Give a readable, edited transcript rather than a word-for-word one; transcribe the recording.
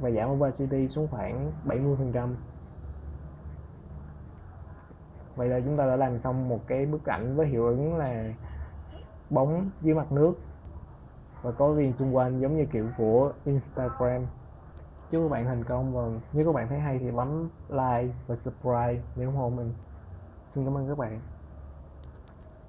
và giảm Mobile City xuống khoảng 70%. Vậy là chúng ta đã làm xong một cái bức ảnh với hiệu ứng là bóng dưới mặt nước và có viền xung quanh giống như kiểu của Instagram. Chúc các bạn thành công, và nếu các bạn thấy hay thì bấm like và subscribe để ủng hộ mình. Xin cảm ơn các bạn.